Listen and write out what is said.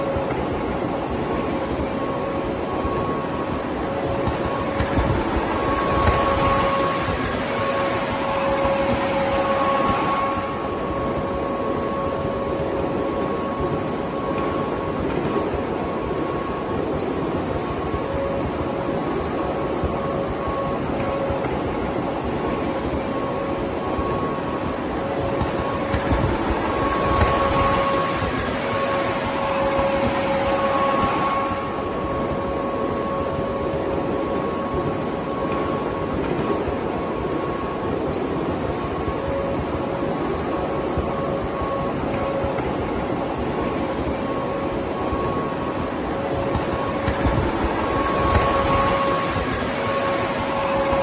(no speech)